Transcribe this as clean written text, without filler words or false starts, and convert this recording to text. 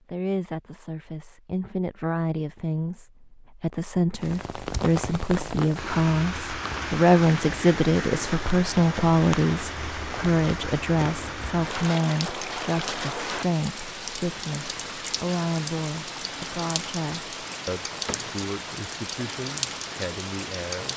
There is at the surface infinite variety of things. At the center there is simplicity of cause. The reverence exhibited is for personal qualities: courage, address, self-command, justice, strength, swiftness, a lion voice, a broad chest. A cool institution, head in the air,